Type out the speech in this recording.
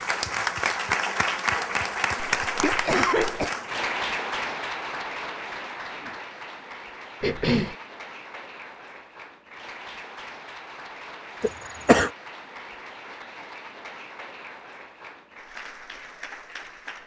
(no speech)